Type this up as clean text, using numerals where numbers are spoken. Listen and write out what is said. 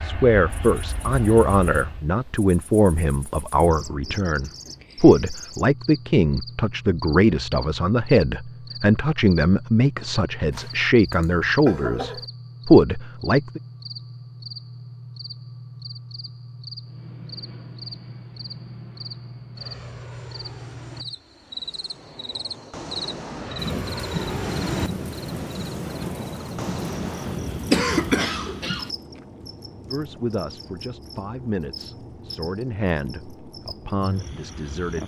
Swear first, on your honor, not to inform him of our return. 'Twould, like the king, touch the greatest of us on the head, and touching them make such heads shake on their shoulders. 'Twould, like the verse with us for just 5 minutes, sword in hand, upon this deserted